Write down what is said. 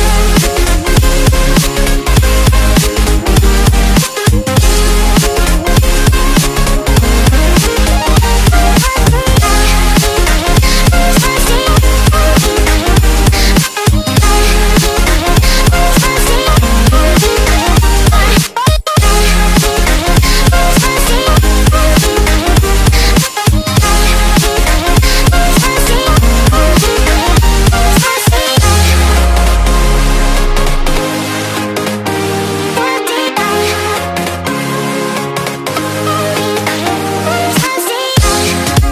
(no speech)